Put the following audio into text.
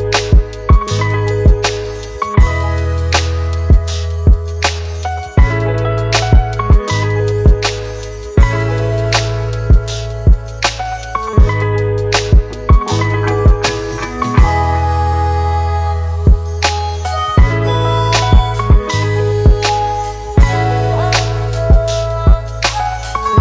(no speech)